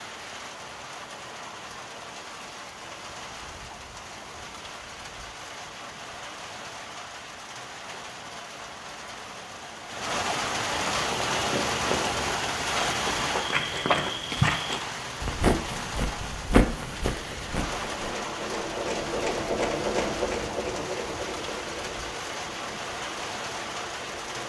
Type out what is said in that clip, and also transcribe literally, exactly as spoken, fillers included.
(no speech)